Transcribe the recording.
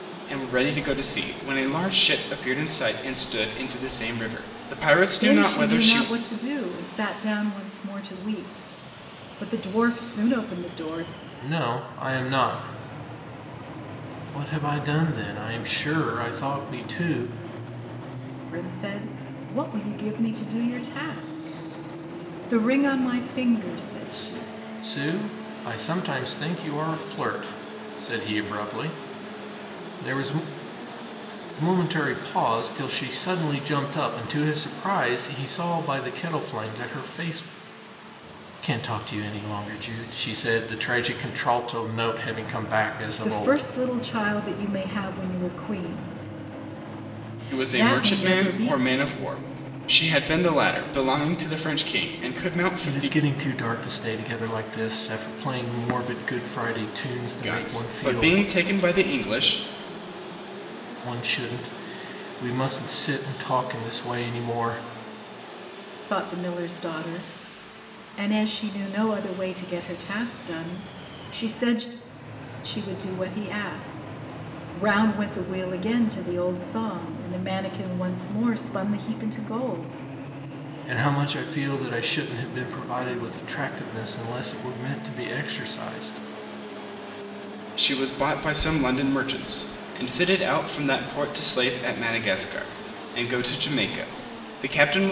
and were ready to go to sea, when a large ship appeared in sight and stood into the same river. The pirates knew not whether she knew not what to do, and sat down once more to weep. But the dwarf soon opened the door. No, I am not. What have I done then? I am sure I thought of me too. Prince said, what will you give me to do your task? The ring on my finger, said she. Sue, I sometimes think you are a flirt, said he abruptly. There was a momentary pause till she suddenly jumped up, and to his surprise he saw by the kettle flame that her face... Can't talk to you any longer, Jude, she said, the tragic contralto note having come back as of old. The first little child that you may have when you were queen. He was a merchantman or man of war. She had been the latter, belonging to the French king, and could mount 50... It is getting too dark to stay together like this, after playing morbid Good Friday tunes that make one feel... But being taken by the English... One shouldn't. We mustn't sit and talk in this way anymore, thought the miller's daughter. And as she knew no other way to get her task done, she said she would do what he asked. Round went the wheel again to the old song, and the mannequin once more spun the heap into gold. And how much I feel that I shouldn't have been provided with attractiveness unless it were meant to be exercised. She was bought by some London merchants, and fitted out from that port to slave at Madagascar, and go to Jamaica. The captain